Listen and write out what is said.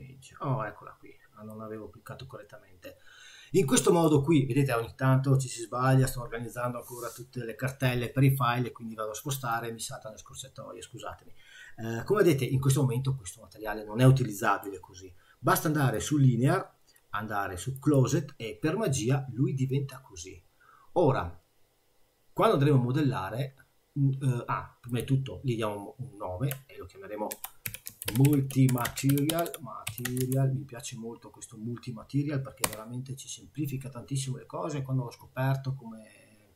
Oh, eccola qui, non avevo cliccato correttamente. In questo modo qui, vedete, ogni tanto ci si sbaglia, sto organizzando ancora tutte le cartelle per i file e quindi vado a spostare e mi salta nelle scorciatoie, scusatemi. Come vedete, in questo momento questo materiale non è utilizzabile così. Basta andare su Linear, andare su Closet e per magia lui diventa così. Ora, quando andremo a modellare, prima di tutto gli diamo un nome e lo chiameremo Multimaterial. Mi piace molto questo Multimaterial perché veramente ci semplifica tantissimo le cose. Quando l'ho scoperto come